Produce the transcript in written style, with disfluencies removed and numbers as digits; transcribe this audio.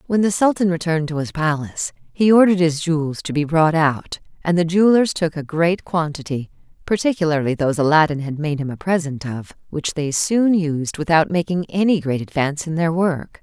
When the Sultan returned to his palace, he ordered his jewels to be brought out, and the jewelers took a great quantity, particularly those Aladdin had made him a present of, which they soon used without making any great advance in their work.